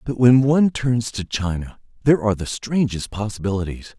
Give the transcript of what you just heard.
But when one turns to China, there are the strangest possibilities.